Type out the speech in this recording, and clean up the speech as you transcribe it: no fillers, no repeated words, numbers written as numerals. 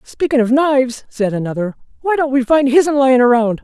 "Speaking of knives," said another, "why don't we find his'n lying around?"